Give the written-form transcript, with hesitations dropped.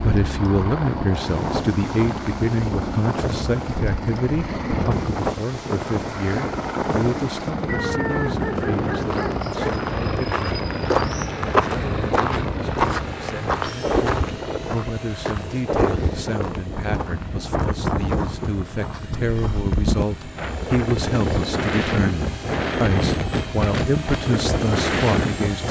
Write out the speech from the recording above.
But if you will limit yourselves to the age beginning with conscious psychic activity, up to the 4th or 5th year, you will discover a series of dreams that are also quite interesting. Whether the dream was just of satisfaction, or whether some detail of sound and pattern was falsely used to effect a terrible result, he was helpless to determine. Christ, while impetus thus fought against